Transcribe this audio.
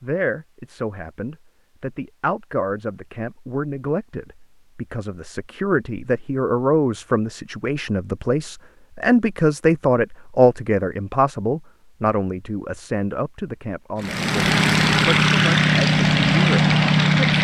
There, it so happened that the outguards of the camp were neglected, because of the security that here arose from the situation of the place, and because they thought it altogether impossible, not only to ascend up to the camp on that day, but so much as to do it.